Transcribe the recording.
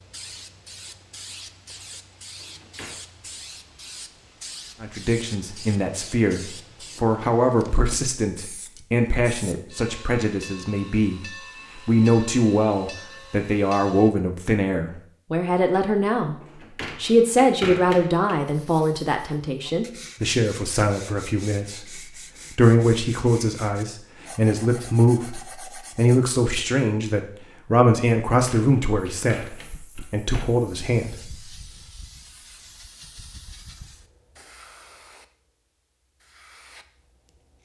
Contradictions in that sphere, for however persistent and passionate such prejudices may be, we know too well that they are woven of thin air. Where had it led her now? She had said she would rather die than fall into that temptation. The sheriff was silent for a few minutes, during which he closed his eyes and his lips moved, and he looked so strange that Robin's aunt crossed the room to where he sat and took hold of his hand.